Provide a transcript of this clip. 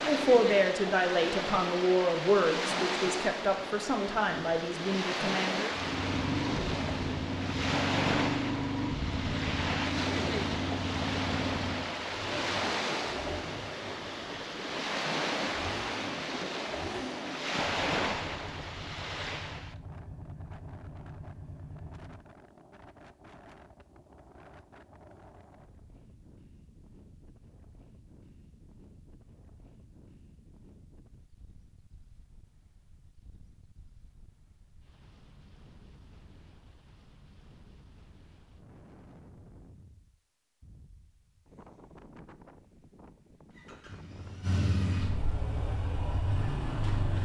I forbear to dilate upon the war of words which was kept up for some time by these windy commanders.